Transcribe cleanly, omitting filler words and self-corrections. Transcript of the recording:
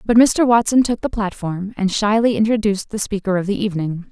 But Mr. Watson took the platform and shyly introduced the speaker of the evening.